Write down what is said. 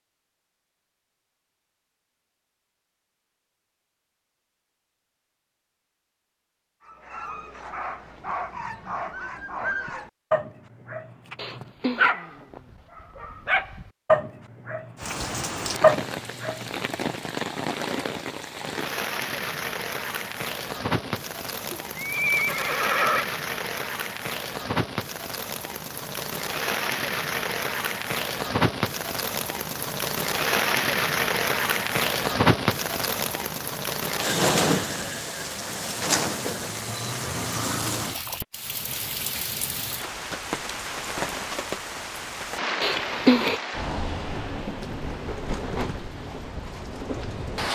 (no speech)